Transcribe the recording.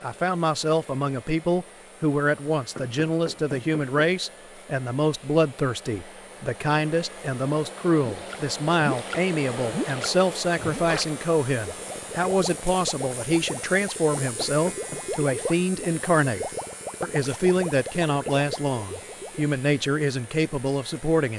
I found myself among a people who were at once the gentlest of the human race and the most bloodthirsty, the kindest and the most cruel, this mild, amiable, and self-sacrificing Kohen. How was it possible that he should transform himself to a fiend incarnate? Is a feeling that cannot last long. Human nature is incapable of supporting it.